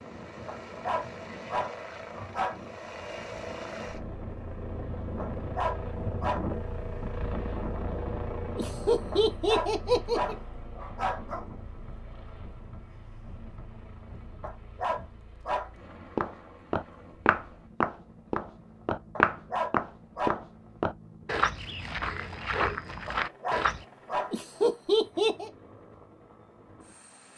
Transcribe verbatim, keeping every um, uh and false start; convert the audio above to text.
(no speech)